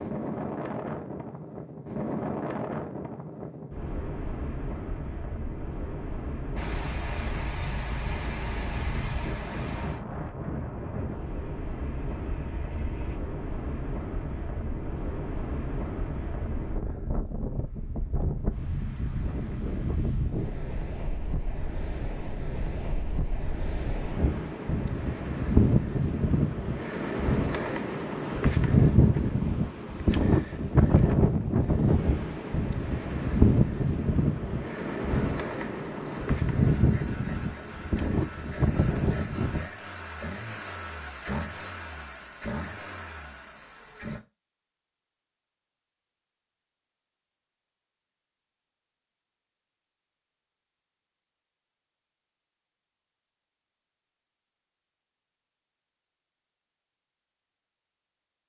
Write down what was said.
(no speech)